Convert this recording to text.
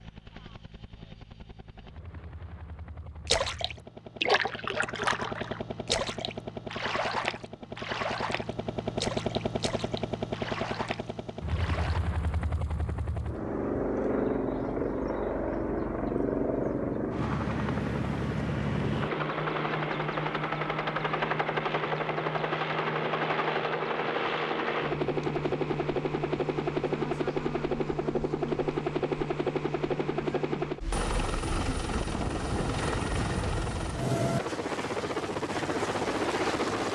(no speech)